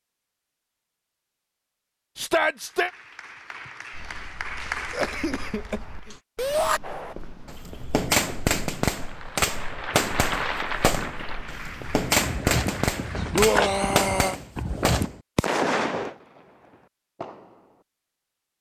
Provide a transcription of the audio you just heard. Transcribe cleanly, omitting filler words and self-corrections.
Stand still! What?